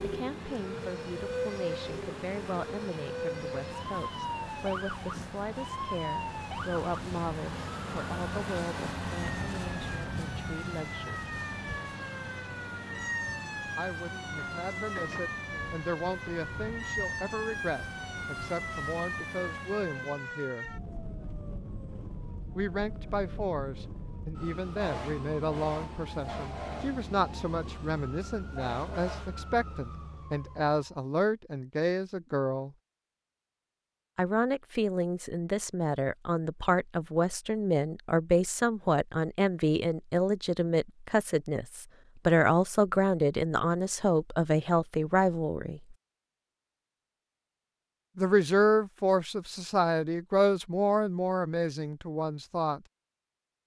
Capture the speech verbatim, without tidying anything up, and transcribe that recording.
The campaign for a beautiful nation could very well emanate from the West Coast, where with the slightest care grow up models for all the world of plant arrangement and tree luxury. I wouldn't have had her miss it, and there won't be a thing she'll ever regret, except to mourn because William won here. We ranked by fours, and even then we made a long procession. He was not so much reminiscent now as expectant, and as alert and gay as a girl. Ironic feelings in this matter on the part of Western men are based somewhat on envy and illegitimate cussedness, but are also grounded in the honest hope of a healthy rivalry. The reserve force of society grows more and more amazing to one's thought.